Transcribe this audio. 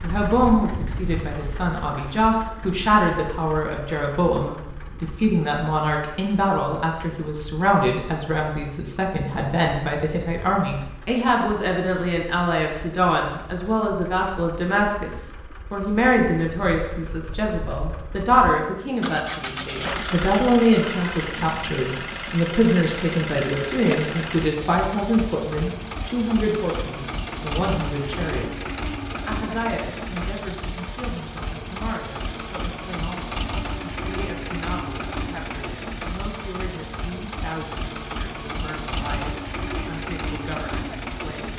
Rehoboam was succeeded by his son Abijah, who shattered the power of Jeroboam, defeating that monarch in battle after he was surrounded, as Ramses II had been, by the Hittite army. Ahab was evidently an ally of Sidon, as well as a vassal of Damascus, for he married the notorious princess Jezebel, the daughter of the king of that city-state. The Babylonian camp was captured, and the prisoners taken by the Assyrians included 5,000 footmen, 200 horsemen, and 100 chariots. Ahaziah endeavored to conceal himself in Samaria, but was slain also. The city of Kinabu was captured, and no fewer than 3,000 prisoners were burned alive. The unfaithful governor had fled.